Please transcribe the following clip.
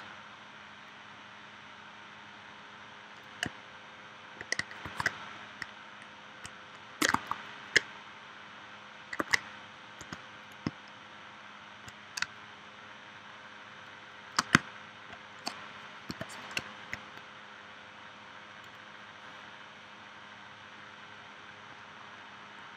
(no speech)